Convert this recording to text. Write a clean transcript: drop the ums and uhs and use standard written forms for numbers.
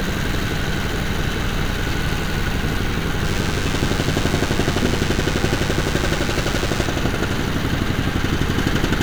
(no speech)